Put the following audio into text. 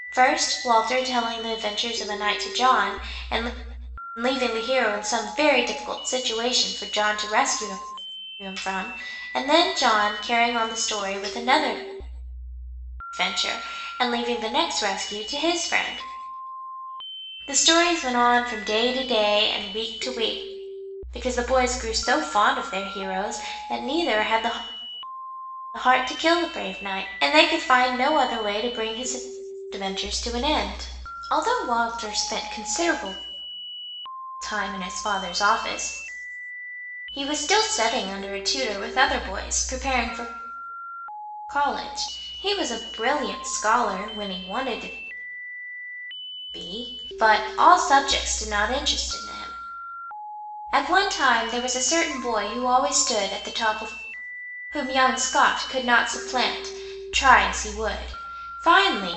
First, Walter telling the adventures of the knight to John, and leaving the hero in some very difficult situation for John to rescue him from, and then John carrying on the story with another adventure and leaving the next rescue to his friend. The stories went on from day to day and week to week, because the boys grew so fond of their heroes that neither had the heart to kill the brave knight, and they could find no other way to bring his adventures to an end. Although Walter spent considerable time in his father's office, he was still studying under a tutor with other boys, preparing for college. He was a brilliant scholar when he wanted to be, but all subjects did not interest him. At one time there was a certain boy who always stood at the top of whom young Scott could not supplant, try as he would. Finally,